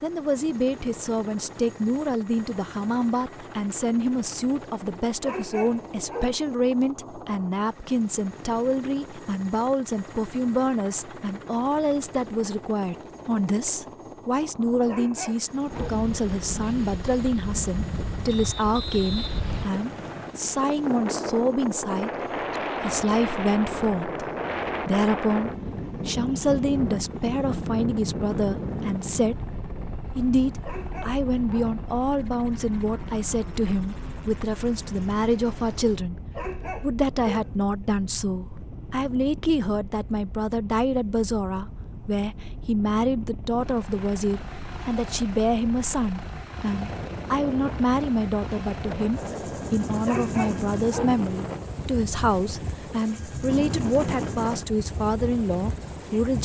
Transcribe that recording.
Then the wazir bade his servants take Nur al-Din to the hammam bath and send him a suit of the best of his own, a special raiment and napkins and towelry and bowls and perfume burners and all else that was required. On this, wise Nur al-Din ceased not to counsel his son Badr al-Din Hasan till his hour came, and, sighing one sobbing sigh, his life went forth. Thereupon, Shams al-Din despaired of finding his brother and said, "Indeed, I went beyond all bounds in what I said to him with reference to the marriage of our children. Would that I had not done so. I have lately heard that my brother died at Basora, where he married the daughter of the wazir, and that she bare him a son. And I will not marry my daughter but to him, in honor of my brother's memory." To his house, and related what had passed to his father-in-law, who